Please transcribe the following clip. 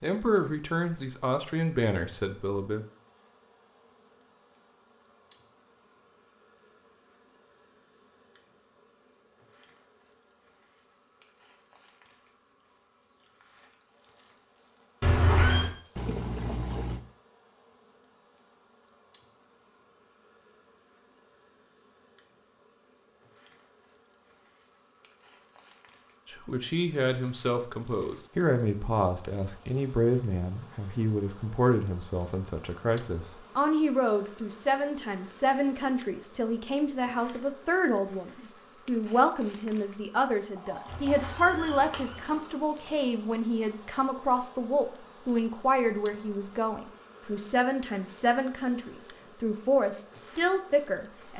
"Emperor returns these Austrian banners," said Bilibin. Which he had himself composed. Here I may pause to ask any brave man how he would have comported himself in such a crisis. On he rode through 7 times 7 countries till he came to the house of a third old woman, who welcomed him as the others had done. He had hardly left his comfortable cave when he had come across the wolf, who inquired where he was going. Through 7 times 7 countries, through forests still thicker,